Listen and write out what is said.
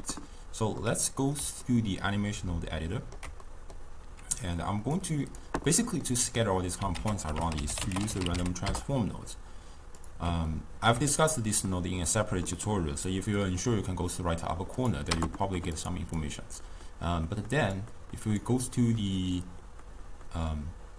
So let's go to the animation of the editor, and I'm going to basically to scatter all these components around these to use the random transform nodes. I've discussed this node in a separate tutorial, so if you're unsure, you can go to the right upper corner, then you'll probably get some information. But then if we go to the